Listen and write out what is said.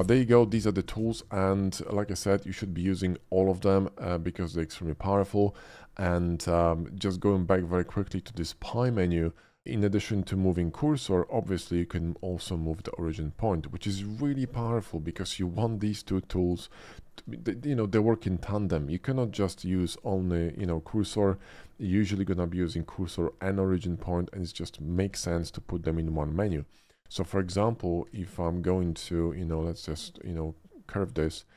There you go, these are the tools, and like I said, you should be using all of them because they're extremely powerful. And just going back very quickly to this pie menu, in addition to moving cursor, obviously you can also move the origin point, which is really powerful because you want these two tools to, you know, they work in tandem. You cannot just use only, you know, cursor. You're usually gonna be using cursor and origin point, and it just makes sense to put them in one menu. So for example, if I'm going to, you know, let's just, you know, curve this,